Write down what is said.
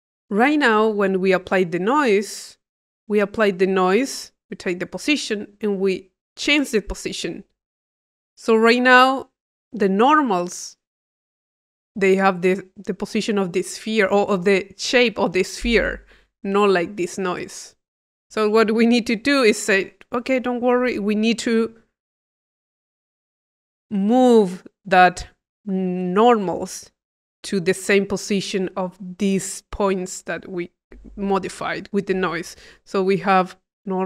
Right now, when we apply the noise, we take the position, and we change the position. So right now, the normals, they have the position of the sphere, or of the shape of the sphere, not like this noise. So what we need to do is say, okay, don't worry, we need to move that normals to the same position of these points that we modified with the noise. So we have